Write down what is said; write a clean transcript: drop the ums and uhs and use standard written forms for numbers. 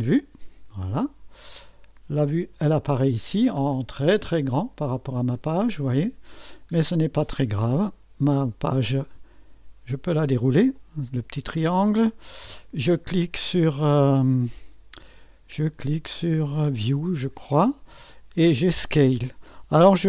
vue. Voilà. La vue, elle apparaît ici en très très grand par rapport à ma page, vous voyez. Mais ce n'est pas très grave. Ma page, je peux la dérouler. Le petit triangle. Je clique sur View, je crois. Et j'ai Scale. Alors je